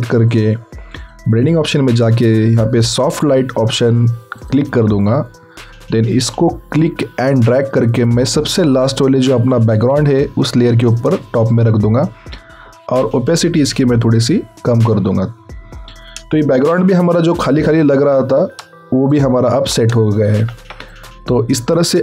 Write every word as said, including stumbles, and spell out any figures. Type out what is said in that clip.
करके blending option में जाके यहाँ पे सॉफ्ट लाइट ऑप्शन क्लिक कर दूंगा। देन इसको क्लिक एंड ड्रैग करके मैं सबसे लास्ट वाले जो अपना बैकग्राउंड है उस लेयर के ऊपर टॉप में रख दूंगा और ओपेसिटी इसकी मैं थोड़ी सी कम कर दूंगा। तो ये बैकग्राउंड भी हमारा जो खाली खाली लग रहा था वो भी हमारा अब सेट हो गया है। तो इस तरह से